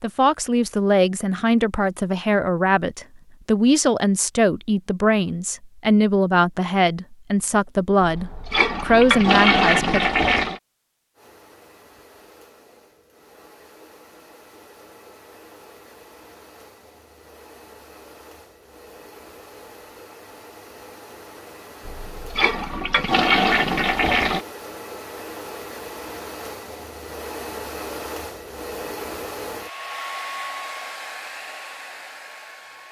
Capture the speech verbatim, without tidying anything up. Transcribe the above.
The fox leaves the legs and hinder parts of a hare or rabbit. The weasel and stoat eat the brains, and nibble about the head, and suck the blood. Crows and magpies pick.